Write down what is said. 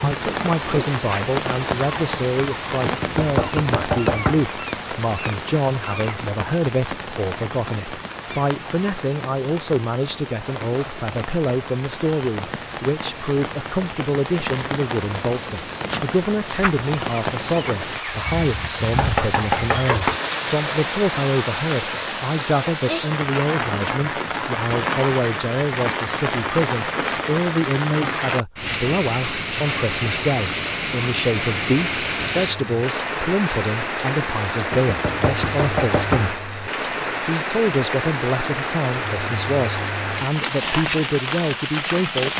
I took my prison Bible and read the story of Christ's birth in Matthew and Luke, Mark and John having never heard of it or forgotten it. By finessing, I also managed to get an old feather pillow from the storeroom, which proved a comfortable addition to the wooden bolster. The governor tendered me half a sovereign, the highest sum a prisoner can earn. From the talk I overheard, I gathered that under the old management, while Holloway Jail was the city prison, all the inmates had a blowout on Christmas Day, in the shape of beef, vegetables, plum pudding and a pint of beer, washed on a full stomach. He told us what a blessed time Christmas was, and that people did well to be joyful